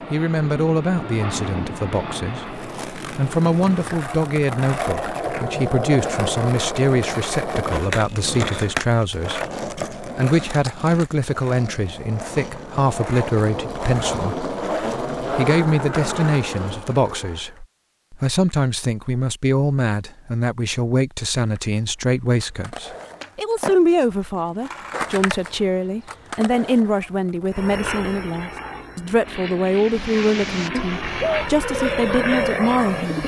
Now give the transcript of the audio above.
He remembered all about the incident of the boxes, and from a wonderful dog-eared notebook which he produced from some mysterious receptacle about the seat of his trousers, and which had hieroglyphical entries in thick, half-obliterated pencil, he gave me the destinations of the boxes. I sometimes think we must be all mad, and that we shall wake to sanity in strait waistcoats. It will soon be over, Father, John said cheerily, and then in rushed Wendy with the medicine in a glass. Dreadful the way all the three were looking at him, just as if they did not admire him.